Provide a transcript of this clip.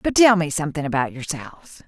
But tell me something about yourselves.